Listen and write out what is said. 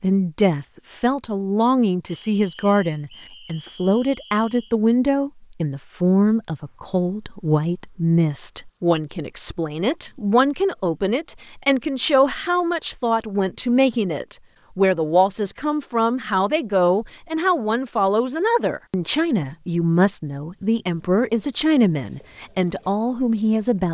Then Death felt a longing to see his garden and floated out at the window in the form of a cold white mist. One can explain it, one can open it, and can show how much thought went to making it, where the waltzes come from, how they go, and how one follows another. In China, you must know the emperor is a Chinaman, and all whom he is about